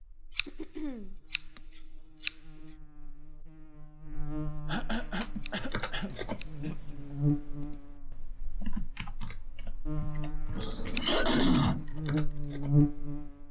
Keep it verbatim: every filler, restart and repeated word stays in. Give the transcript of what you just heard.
(no speech)